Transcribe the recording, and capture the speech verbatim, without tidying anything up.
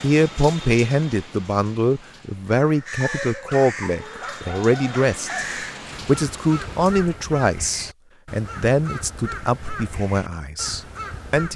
Here Pompey handed the bundle a very capital cork leg, already dressed, which is screwed on in a trice, and then it stood up before my eyes. And